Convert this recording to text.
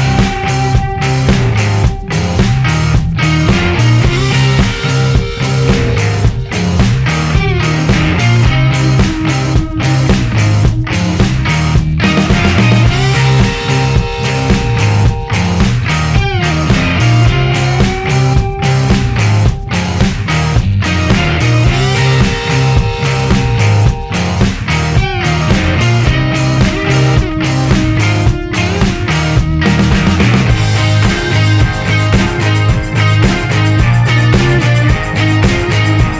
(no speech)